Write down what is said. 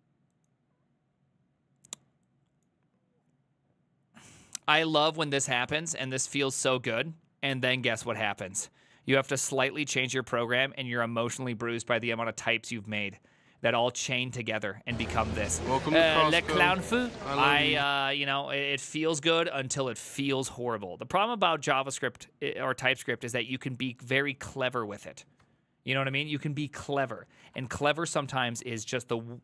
I love when this happens, and this feels so good. And then guess what happens? You have to slightly change your program, and you're emotionally bruised by the amount of types you've made that all chain together and become this. Welcome to Le Clown Fou. You know, it feels good until it feels horrible. The problem about JavaScript or TypeScript is that you can be very clever with it. You know what I mean? You can be clever. And clever sometimes is just the